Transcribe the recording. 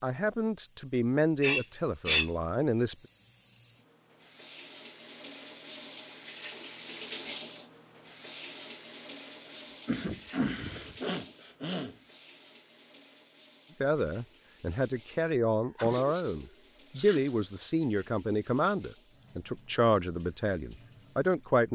I happened to be mending a telephone line in this... together and had to carry on our own. Billy was the senior company commander and took charge of the battalion. I don't quite